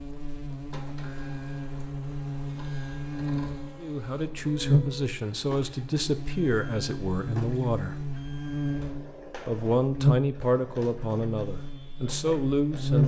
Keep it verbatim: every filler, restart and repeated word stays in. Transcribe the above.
She knew how to choose her position so as to disappear, as it were, in the water, of one tiny particle upon another, and so lose and